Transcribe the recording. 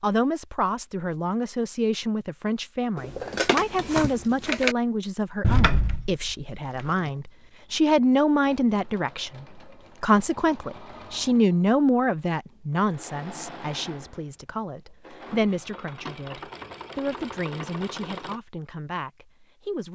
Although Miss Pross, through her long association with the French family, might have known as much of their language as of her own, if she had had a mind, she had no mind in that direction. Consequently, she knew no more of that "nonsense," as she was pleased to call it, than Mr. Cruncher did. Though of the dreams in which he had often come back, he was